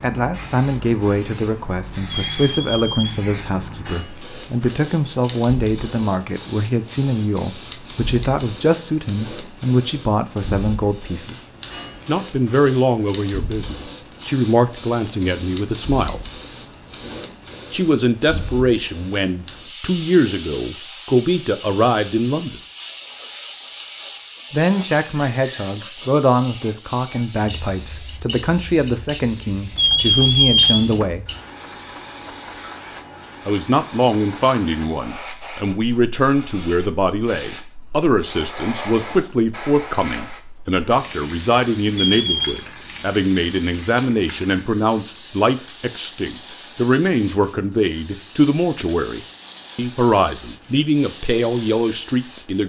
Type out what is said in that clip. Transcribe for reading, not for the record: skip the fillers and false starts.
At last Simon gave way to the request and persuasive eloquence of his housekeeper, and betook himself one day to the market, where he had seen a mule, which he thought would just suit him, and which he bought for 7 gold pieces. "Not been very long over your business," she remarked, glancing at me with a smile. She was in desperation when, 2 years ago, Kobita arrived in London. Then Jack my Hedgehog rode on with his cock and bagpipes to the country of the second king, to whom he had shown the way. I was not long in finding one, and we returned to where the body lay. Other assistance was quickly forthcoming, and a doctor residing in the neighborhood, having made an examination and pronounced life extinct, the remains were conveyed to the mortuary. Horizon, leaving a pale yellow streak in the